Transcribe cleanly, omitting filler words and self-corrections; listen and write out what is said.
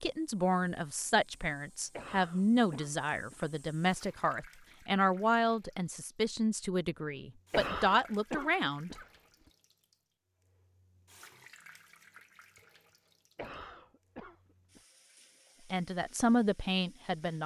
Kittens born of such parents have no desire for the domestic hearth and are wild and suspicious to a degree. But Dot looked around. And that some of the paint had been